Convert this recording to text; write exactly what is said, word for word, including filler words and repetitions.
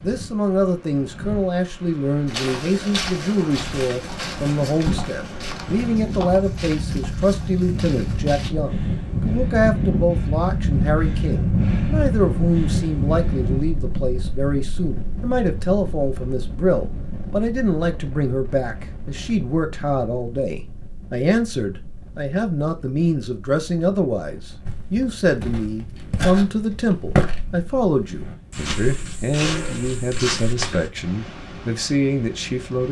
This, among other things, Colonel Ashley learned when he hastened to the jewelry store from the homestead, leaving at the latter place his trusty lieutenant, Jack Young, to look after both Lotch and Harry King, neither of whom seemed likely to leave the place very soon. I might have telephoned for Miss Brill, but I didn't like to bring her back, as she'd worked hard all day. I answered, "I have not the means of dressing otherwise. You said to me, 'Come to the temple.' I followed you." And you had the satisfaction of seeing that she floated